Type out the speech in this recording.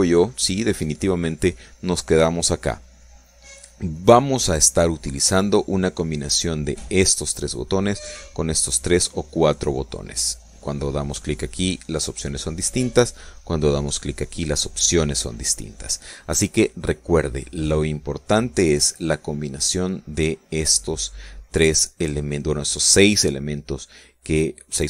yo, sí, definitivamente nos quedamos acá. Vamos a estar utilizando una combinación de estos 3 botones con estos 3 o 4 botones. Cuando damos clic aquí, las opciones son distintas. Cuando damos clic aquí, las opciones son distintas. Así que recuerde, lo importante es la combinación de estos 3 elementos, bueno, estos 6 elementos, 6